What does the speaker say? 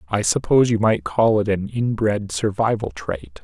I suppose you might call it an inbred survival trait.